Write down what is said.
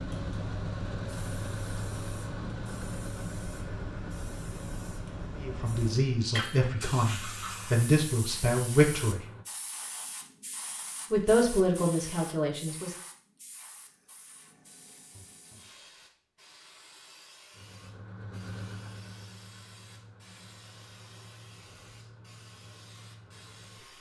From disease of every kind, then this will spell victory. With those political miscalculations,